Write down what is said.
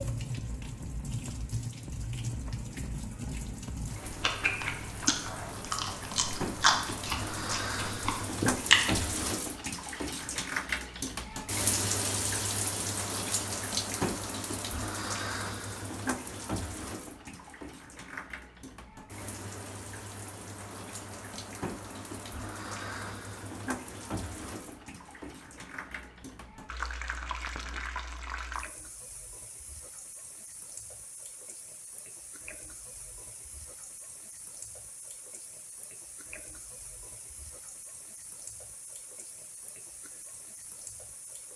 (no speech)